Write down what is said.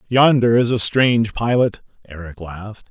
"Yonder is a strange pilot," Eric laughed.